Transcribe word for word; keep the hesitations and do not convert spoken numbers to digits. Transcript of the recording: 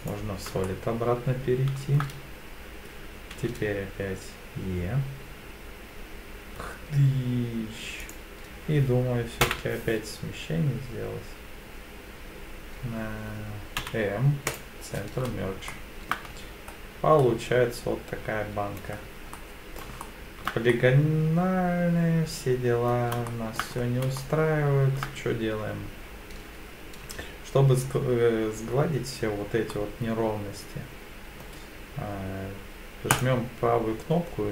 Можно в Solid обратно перейти. Теперь опять E. И думаю, все-таки опять смещение сделать на M, Center Merge. Получается вот такая банка. Полигональные все дела, нас все не устраивает. Что делаем? Чтобы сгладить все вот эти вот неровности, жмем правую кнопку